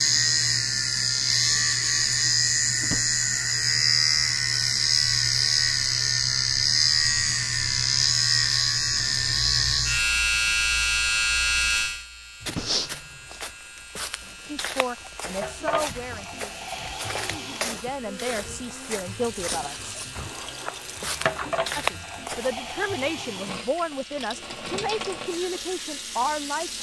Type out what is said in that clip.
And if so, where and who? And then and there ceased feeling guilty about us. For the determination was born within us to make of communication our life